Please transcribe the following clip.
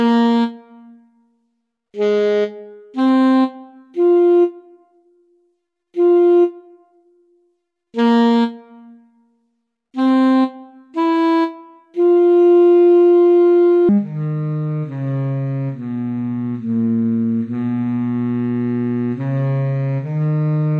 (no speech)